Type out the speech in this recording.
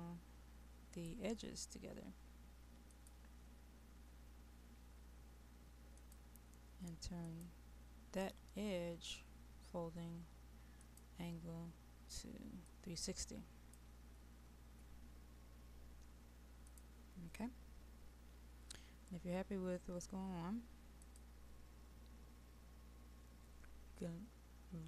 the edges together and turn that edge folding angle to 360. Okay, and if you're happy with what's going on, you can